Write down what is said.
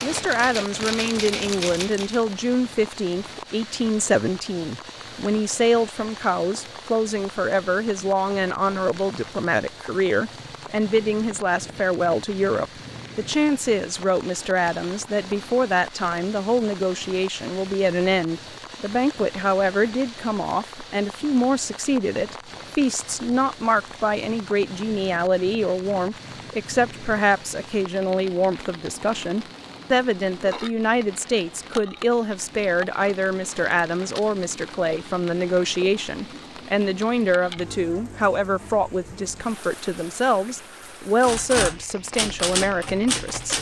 Mr. Adams remained in England until June 15, 1817, when he sailed from Cowes, closing forever his long and honorable diplomatic career, and bidding his last farewell to Europe. "The chance is," wrote Mr. Adams, "that before that time the whole negotiation will be at an end." The banquet, however, did come off, and a few more succeeded it, feasts not marked by any great geniality or warmth, except perhaps occasionally warmth of discussion. It's evident that the United States could ill have spared either Mr. Adams or Mr. Clay from the negotiation, and the joinder of the two, however fraught with discomfort to themselves, well served substantial American interests.